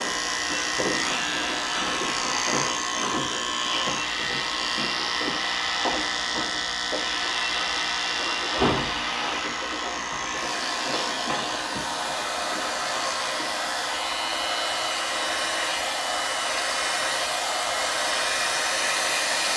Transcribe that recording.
(no speech)